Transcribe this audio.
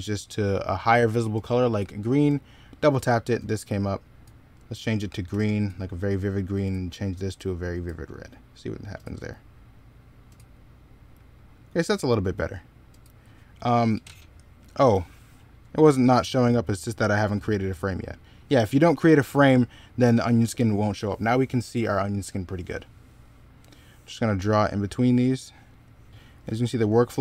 just to a higher visible color like green. Double tapped it, this came up. Let's change it to green, like a very vivid green, and change this to a very vivid red. See what happens there. Okay, so that's a little bit better. Oh, it wasn't not showing up, it's just that I haven't created a frame yet. Yeah, if you don't create a frame, then the onion skin won't show up. Now we can see our onion skin pretty good. Just gonna draw in between these. As you can see, the workflow